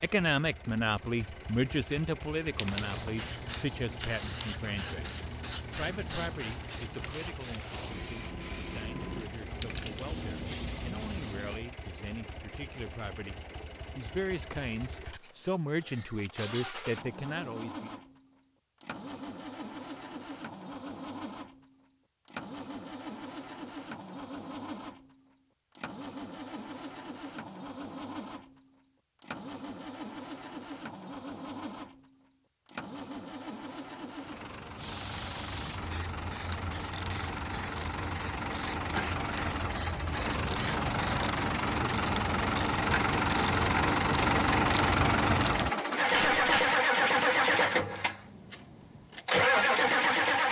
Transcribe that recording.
Economic monopoly merges into political monopolies, such as patents and franchise. Private property is the political institution designed to further social welfare, and only rarely is any particular property. These various kinds so merge into each other that they cannot always be.